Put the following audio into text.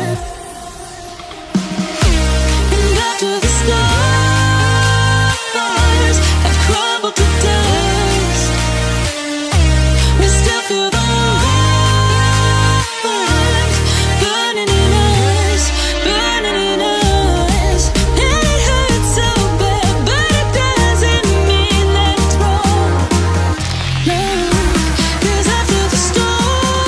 (no speech)